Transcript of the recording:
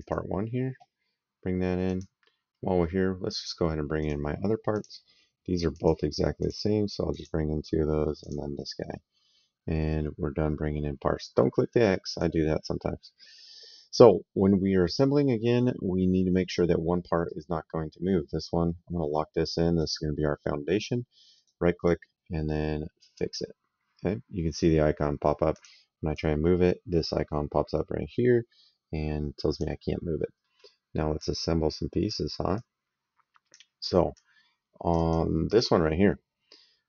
part 1 here. Bring that in. While we're here, let's just go ahead and bring in my other parts. These are both exactly the same, so I'll just bring in 2 of those and then this guy. And we're done bringing in parts. Don't click the X. I do that sometimes. So when we are assembling again, we need to make sure that one part is not going to move. This one, I'm going to lock this in. This is going to be our foundation. Right click and then fix it. Okay, you can see the icon pop up. When I try and move it, this icon pops up right here and tells me I can't move it. Now let's assemble some pieces, huh? So on this one right here,